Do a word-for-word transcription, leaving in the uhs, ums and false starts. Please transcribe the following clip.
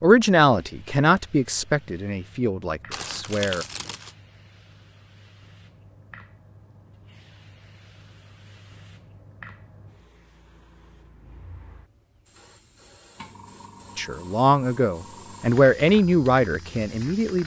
Originality cannot be expected in a field like this, where long ago, and where any new writer can immediately